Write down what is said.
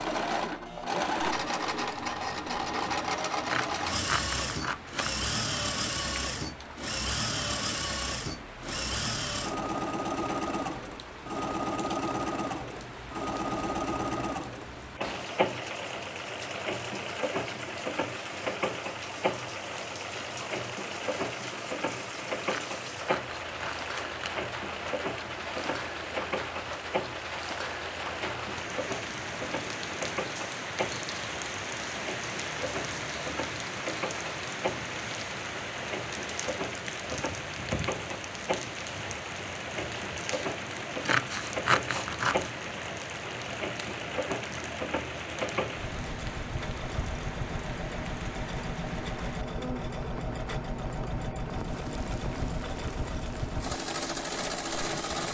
(no speech)